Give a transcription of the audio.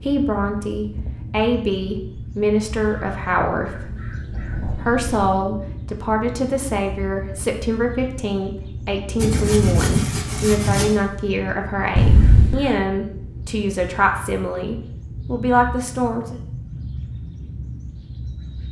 P. Bronte, A.B., minister of Haworth. Her soul departed to the Savior September 15, 1821, in the 39th year of her age. Him, to use a trite simile, will be like the storms